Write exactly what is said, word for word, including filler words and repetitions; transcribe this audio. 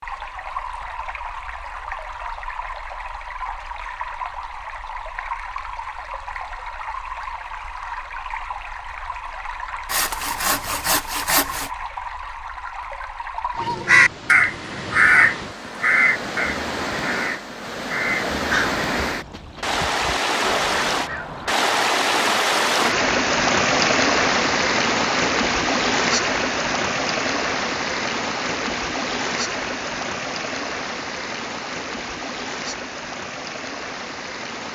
(no speech)